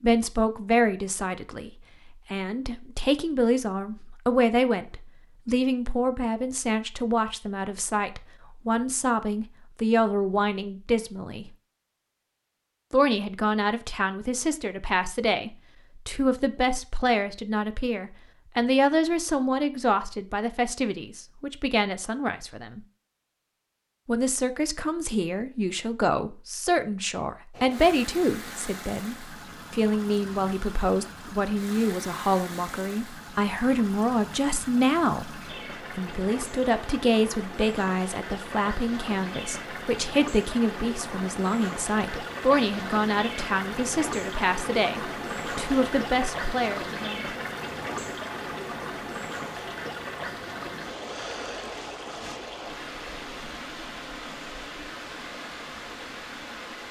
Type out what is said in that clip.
Ben spoke very decidedly, and, taking Billy's arm, away they went, leaving poor Bab and Sanch to watch them out of sight, one sobbing, the other whining dismally. Thorny had gone out of town with his sister to pass the day. 2 of the best players did not appear, and the others were somewhat exhausted by the festivities, which began at sunrise for them. "When the circus comes here, you shall go, certain sure, and Betty too," said Ben, feeling mean while he proposed what he knew was a hollow mockery. "I heard him roar just now," and Billy stood up to gaze with big eyes at the flapping canvas, which hid the King of Beasts from his longing sight. Thorny had gone out of town with his sister to pass the day. 2 of the best players.